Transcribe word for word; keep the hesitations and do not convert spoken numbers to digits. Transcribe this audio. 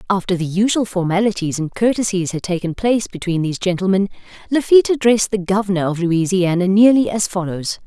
After the usual formalities and courtesies had taken place between these gentlemen, Lafitte addressed the governor of Louisiana nearly as follows.